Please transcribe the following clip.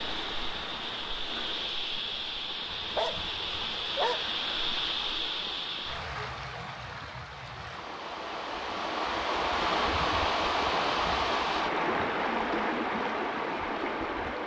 (no speech)